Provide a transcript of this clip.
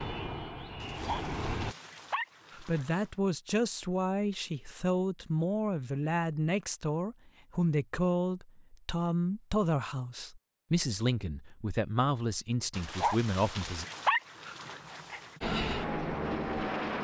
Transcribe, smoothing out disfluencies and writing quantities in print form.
But that was just why she thought more of the lad next door, whom they called Tom Totherhouse. Mrs. Lincoln, with that marvellous instinct which women often possess,